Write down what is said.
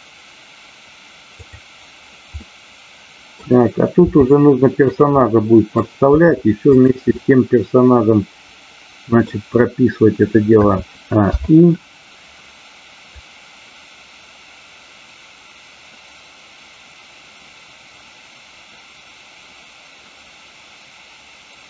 Так, а тут уже нужно персонажа будет подставлять и все вместе с тем персонажем, значит, прописывать это дело. И